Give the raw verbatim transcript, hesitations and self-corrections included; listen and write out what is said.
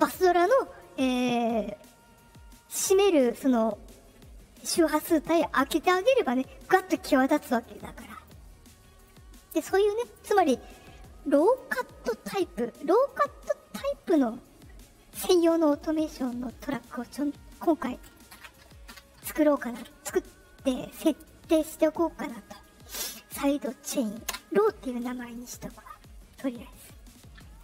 バスドラの、えー、占める、その、周波数帯開けてあげればね、ガッと際立つわけだから。で、そういうね、つまり、ローカットタイプ、ローカットタイプの専用のオートメーションのトラックをちょん、今回、作ろうかな。作って設定しておこうかなと。サイドチェーン、ローっていう名前にしとこう。とりあえず。